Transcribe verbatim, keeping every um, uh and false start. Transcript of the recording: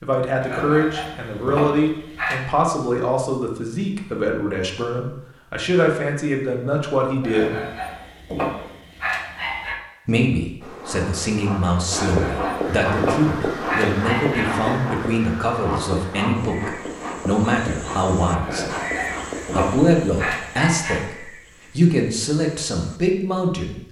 If I'd had the courage and the virility, and possibly also the physique of Edward Ashburnham, I should, I fancy, have done much what he did. Maybe, said the Singing Mouse slowly, that the truth will never be found between the covers of any book, no matter how wise. A pueblo, Aztec, you can select some big mountain